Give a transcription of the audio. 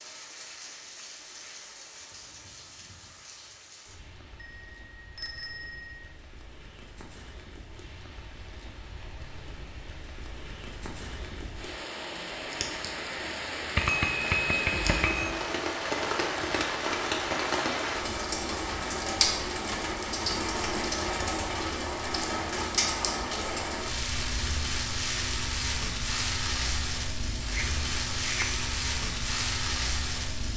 (no speech)